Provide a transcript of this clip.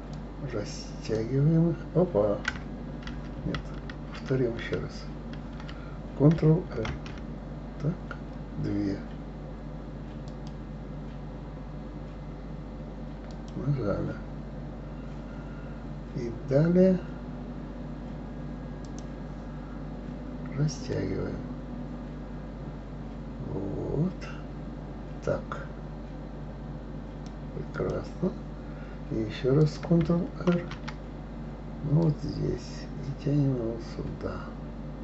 Растягиваем их. Опа. Нет. Повторим еще раз. Ctrl-L. Так. 2. Нажали. И далее растягиваем. Вот. Так. Прекрасно. И еще раз Ctrl-R. Ну вот здесь. И тянем его сюда.